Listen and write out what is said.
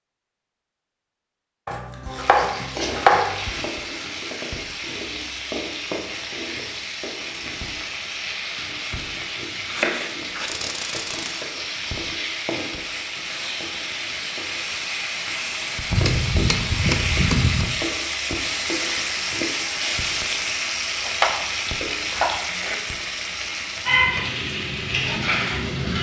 (no speech)